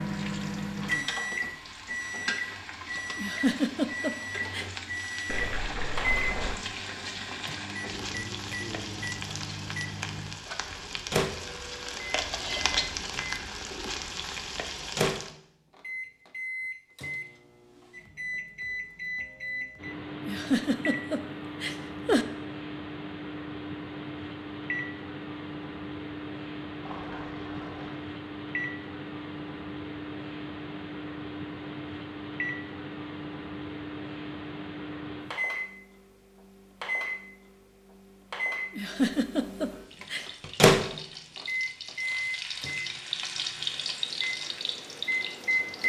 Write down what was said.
(no speech)